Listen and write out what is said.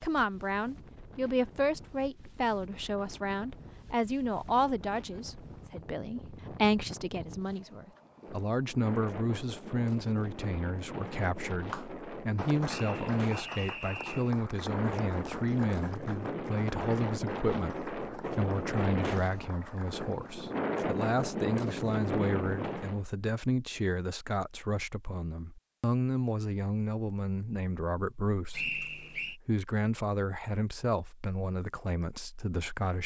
Come on, Brown, you'll be a first-rate fellow to show us round, as you know all the dodges," said Billy, anxious to get his money's worth. A large number of Bruce's friends and retainers were captured, and he himself only escaped by killing with his own hand 3 men who laid hold of his equipment and were trying to drag him from his horse. At last the English lines wavered, and with a deafening cheer the Scots rushed upon them. Among them was a young nobleman named Robert Bruce, whose grandfather had himself been one of the claimants to the Scottish